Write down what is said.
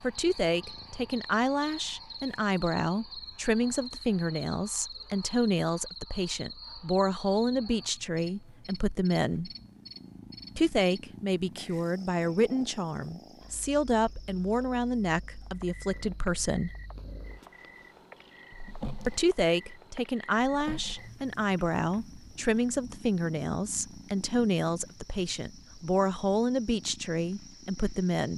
For toothache, take an eyelash, an eyebrow, trimmings of the fingernails, and toenails of the patient. Bore a hole in a beech tree and put them in. Toothache may be cured by a written charm, sealed up and worn around the neck of the afflicted person. For toothache, take an eyelash, an eyebrow, trimmings of the fingernails, and toenails of the patient. Bore a hole in a beech tree and put them in.